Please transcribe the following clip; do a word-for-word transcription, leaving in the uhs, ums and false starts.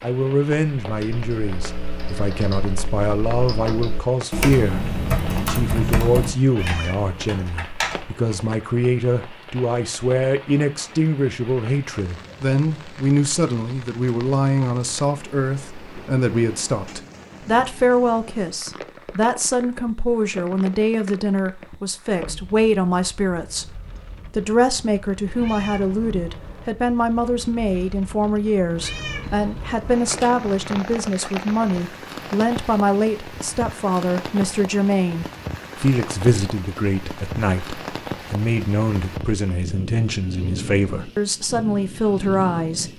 I will revenge my injuries. If I cannot inspire love, I will cause fear, chiefly towards you, my arch-enemy, because my creator, do I swear inextinguishable hatred. Then we knew suddenly that we were lying on a soft earth, and that we had stopped. That farewell kiss, that sudden composure when the day of the dinner was fixed, weighed on my spirits. The dressmaker to whom I had alluded had been my mother's maid in former years, and had been established in business with money lent by my late stepfather, Mister Germain. Felix visited the grate at night, and made known to the prisoner his intentions in his favor. Tears suddenly filled her eyes.